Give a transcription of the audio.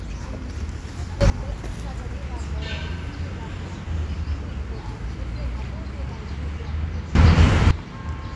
(no speech)